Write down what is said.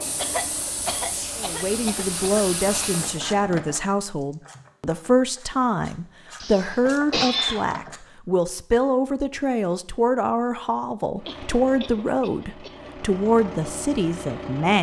Waiting for the blow destined to shatter this household. The first time, the herd of black will spill over the trails toward our hovel, toward the road, toward the cities of man.